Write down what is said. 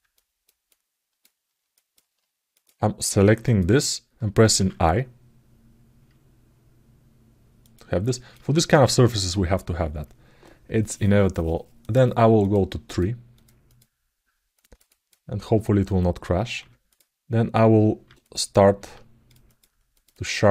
I'm selecting this and pressing I to have this. For this kind of surfaces, we have to have that. It's inevitable. Then I will go to 3. And hopefully it will not crash. Then I will start to sharpen